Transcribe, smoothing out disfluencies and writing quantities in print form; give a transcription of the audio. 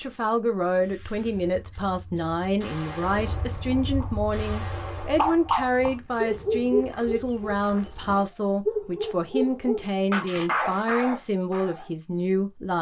Trafalgar Road at 20 minutes past 9 in the bright, astringent morning, Edwin carried by a string a little round parcel which for him contained the inspiring symbol of his new life.